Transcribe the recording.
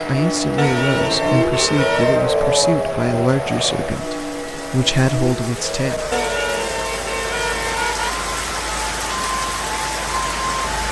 I instantly arose and perceived that it was pursued by a larger serpent, which had hold of its tail.